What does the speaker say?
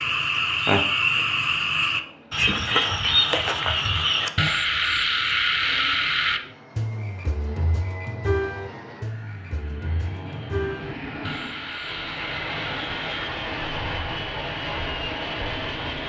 (no speech)